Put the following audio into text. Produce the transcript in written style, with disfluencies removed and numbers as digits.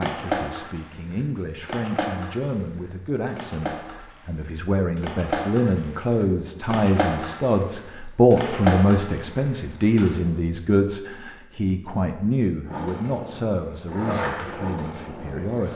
practically speaking English, French and German with a good accent, and of his wearing the best linen, clothes, ties and studs bought from the most expensive dealers in these goods, he quite knew would not serve as a reason for claiming superiority.